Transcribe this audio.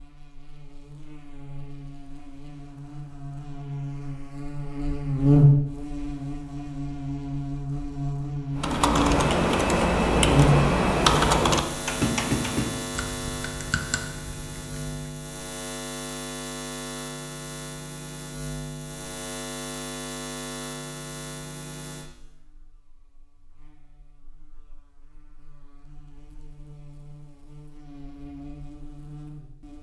(no speech)